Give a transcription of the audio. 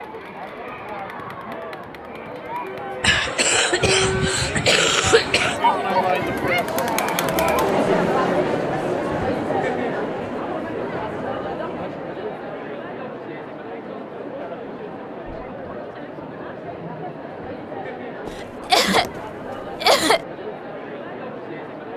(no speech)